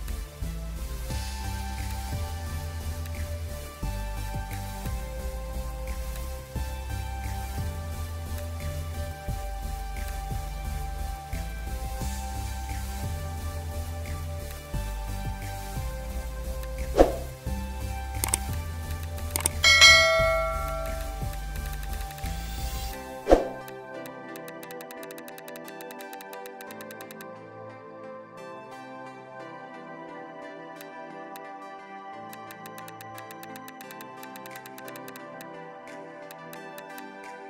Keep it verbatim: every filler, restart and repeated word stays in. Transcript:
(no speech)